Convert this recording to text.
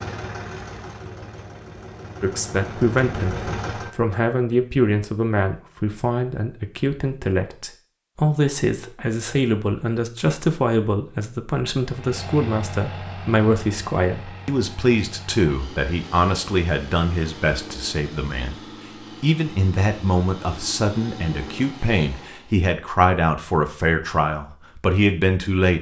Looks that prevent him from having the appearance of a man of refined and acute intellect. All this is as assailable and as justifiable as the punishment of the schoolmaster, my worthy squire. He was pleased, too, that he honestly had done his best to save the man. Even in that moment of sudden and acute pain, he had cried out for a fair trial, but he had been too late.